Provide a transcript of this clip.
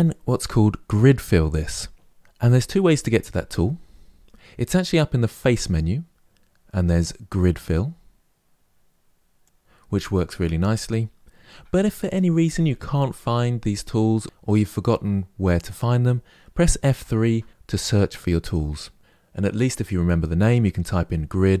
and what's called grid fill this. And there's two ways to get to that tool. It's actually up in the face menu, and there's grid fill, which works really nicely. But if for any reason you can't find these tools or you've forgotten where to find them, press F3 to search for your tools. And at least if you remember the name, you can type in grid